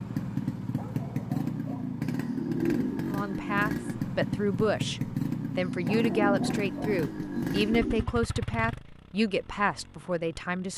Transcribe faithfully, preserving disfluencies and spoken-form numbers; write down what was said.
Along paths, but through bush. Then for you to gallop straight through. Even if they close to path, you get past before they time to